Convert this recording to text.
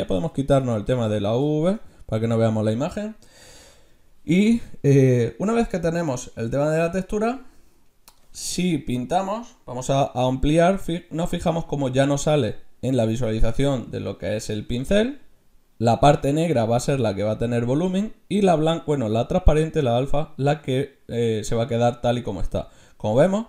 Ya podemos quitarnos el tema de la V para que no veamos la imagen. Y una vez que tenemos el tema de la textura, si pintamos, vamos a ampliar, nos fijamos como ya nos sale en la visualización de lo que es el pincel. La parte negra va a ser la que va a tener volumen y la blanca, bueno, la transparente, la alfa, la que se va a quedar tal y como está. Como vemos,